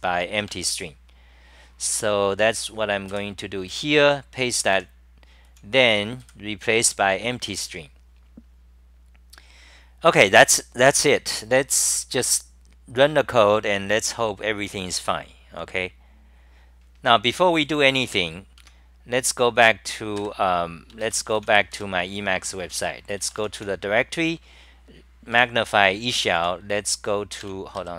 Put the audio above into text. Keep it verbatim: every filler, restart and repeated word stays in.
by empty string. So that's what I'm going to do here. Paste that, then replace by empty string. Okay, that's that's it. Let's just run the code and let's hope everything is fine. Okay. Now before we do anything, let's go back to um, let's go back to my Emacs website. Let's go to the directory, magnify eShell. Let's go to hold on.